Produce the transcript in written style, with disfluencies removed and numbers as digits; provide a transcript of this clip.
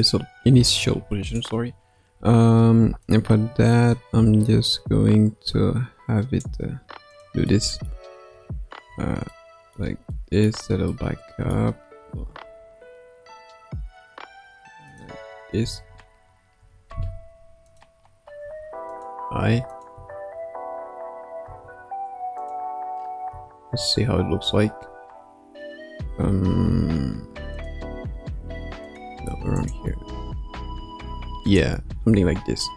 So initial position, sorry. And for that I'm just going to have it do this like this. That'll back up like this. Let's see how it looks like. No, around here. Yeah, something like this.